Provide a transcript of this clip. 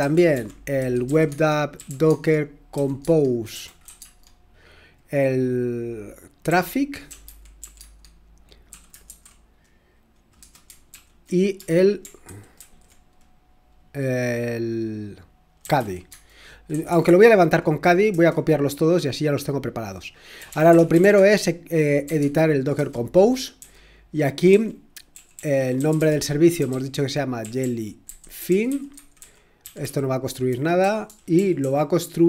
También el WebDAV Docker Compose, el Traffic y el Kadi. Aunque lo voy a levantar con Kadi, voy a copiarlos todos y así ya los tengo preparados. Ahora lo primero es editar el Docker Compose. Y aquí el nombre del servicio hemos dicho que se llama Jellyfin. Esto no va a construir nada y lo va a construir